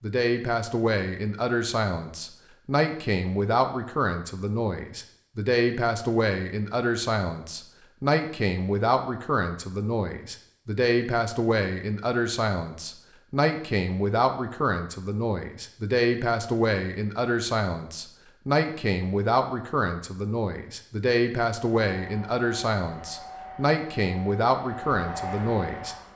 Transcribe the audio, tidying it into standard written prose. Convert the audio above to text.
The day passed away in utter silence. Night came without recurrence of the noise. The day passed away in utter silence. Night came without recurrence of the noise. The day passed away in utter silence. Night came without recurrence of the noise. The day passed away in utter silence. Night came without recurrence of the noise. The day passed away in utter silence. Night came without recurrence of the noise.